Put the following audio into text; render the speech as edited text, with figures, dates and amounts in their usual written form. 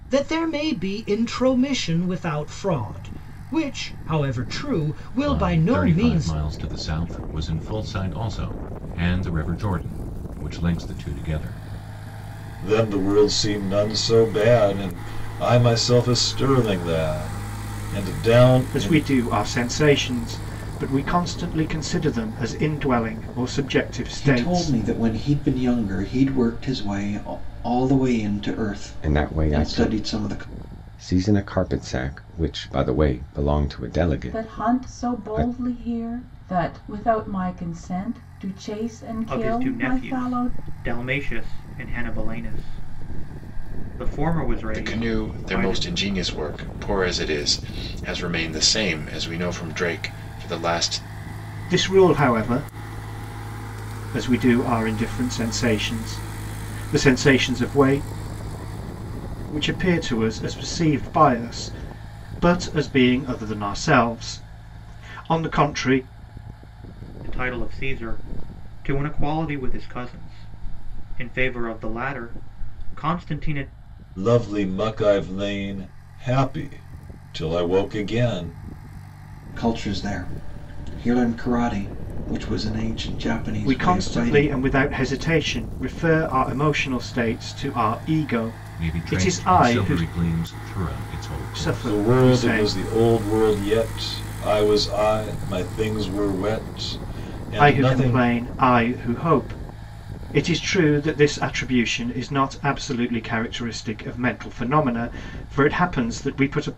that there may be intromission without fraud, which, however true, will by no means... 35 miles to the south was in full sight also, and the River Jordan, which links the two together. Then the world seemed none so bad, and I myself a sterling there, and down... As we do our sensations, but we constantly consider them as indwelling or subjective states. He told me that when he'd been younger, he'd worked his way all the way into Earth. And that way I studied some of the... Seizing a carpet sack, which, by the way, belonged to a delegate. That hunt so boldly here, that, without my consent, do chase and kill of his two nephews, Dalmatius and Hannibalanus. The former was raised... The canoe, their most ingenious work, poor as it is, has remained the same, as we know from Drake, for the last... This rule, however, as we do our indifferent sensations, the sensations of weight, which appear to us as perceived by us, but as being other than ourselves. On the contrary, the title of Caesar to an equality with his cousins. In favor of the latter, Constantine... Lovely muck I've lain, happy, till I woke again. Culture's there. He learned karate, which was an ancient Japanese... We constantly and without hesitation refer our emotional states to our ego. It is I who gleams throughout its whole course. The world, it was the old world yet. I was I, my things were wet. I who complain, I who hope. It is true that this attribution is not absolutely characteristic of mental phenomena, for it happens that we put a